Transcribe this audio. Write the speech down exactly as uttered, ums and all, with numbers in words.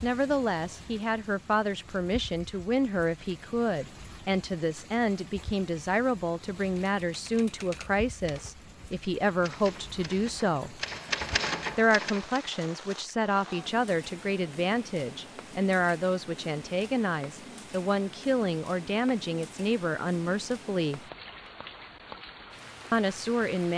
Nevertheless, he had her father's permission to win her if he could, and to this end it became desirable to bring matters soon to a crisis, if he ever hoped to do so. There are complexions which set off each other to great advantage, and there are those which antagonize, the one killing or damaging its neighbor unmercifully. Connoisseur in